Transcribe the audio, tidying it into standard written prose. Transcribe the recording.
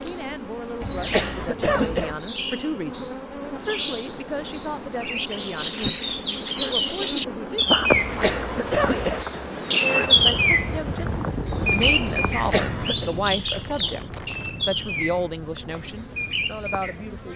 Queen Anne bore a little grudge to the Duchess Georgiana for two reasons. Firstly, because she thought the Duchess Georgiana handsome. There were 4 people who didn't see the Duchess as pretty. There was a magnificent young gentleman, the maiden a sovereign, the wife a subject. Such was the old English notion. Not about a beautiful